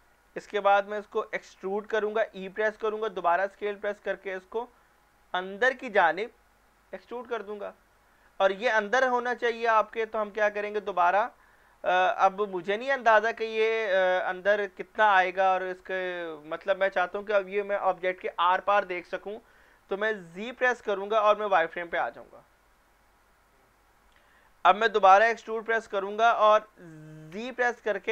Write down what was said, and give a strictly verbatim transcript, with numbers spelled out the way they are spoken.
इसके बाद मैं इसको एक्सट्रूड करूँगा, ई प्रेस करूँगा, दोबारा स्केल प्रेस करके इसको अंदर की जानिब एक्सट्रूड कर दूँगा। और ये अंदर होना चाहिए आपके, तो हम क्या करेंगे दोबारा, अब मुझे नहीं अंदाज़ा कि ये अंदर कितना आएगा, और इसके मतलब मैं चाहता हूँ कि अब ये मैं ऑब्जेक्ट के आर पार देख सकूँ, तो मैं जी प्रेस करूँगा और मैं वाई फ्रेम पे आ जाऊँगा। अब मैं दोबारा एक्सट्रूड प्रेस करूँगा और जी प्रेस करके